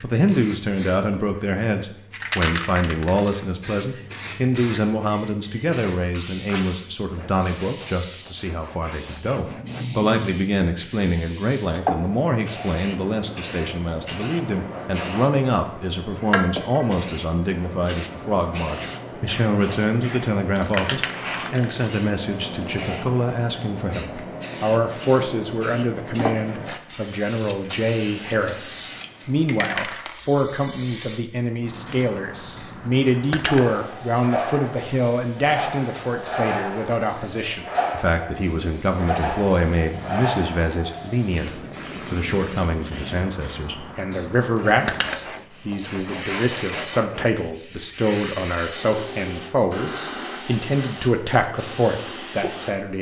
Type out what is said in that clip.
But the Hindus turned out and broke their heads, when, finding lawlessness pleasant, Hindus and Mohammedans together raised an aimless sort of Donnybrook, just to see how far they could go. Golightly began explaining at great length, and the more he explained, the less the station master believed him. And Running Up is a performance almost as undignified as the Frog March. Michel returned to the telegraph office and sent a message to Chicacola asking for help. Our forces were under the command of General J. Harris. Meanwhile, 4 companies of the enemy's scalers made a detour round the foot of the hill and dashed into Fort Slater without opposition. The fact that he was in government employ made Mrs. Vezis lenient for the shortcomings of his ancestors. And the River Rats, these were the derisive subtitles bestowed on our South End foes, intended to attack the fort that Saturday